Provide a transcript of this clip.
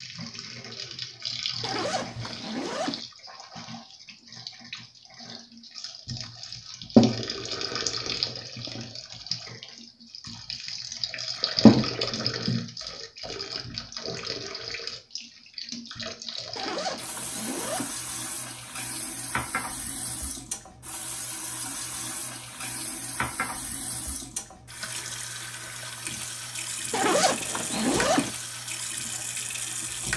(no speech)